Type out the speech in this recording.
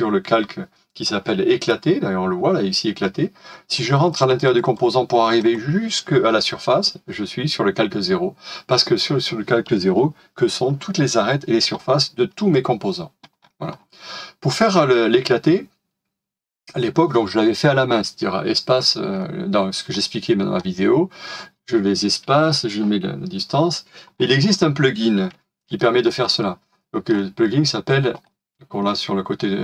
sur le calque qui s'appelle éclater, d'ailleurs on le voit là ici éclater. Si je rentre à l'intérieur du composant pour arriver jusqu'à la surface, je suis sur le calque 0, parce que sur le calque 0, que sont toutes les arêtes et les surfaces de tous mes composants. Voilà. Pour faire l'éclater, à l'époque, donc je l'avais fait à la main, c'est-à-dire espace, dans ce que j'expliquais dans la vidéo, je les espace, je mets la distance. Il existe un plugin qui permet de faire cela. Donc le plugin s'appelle, qu'on a sur le côté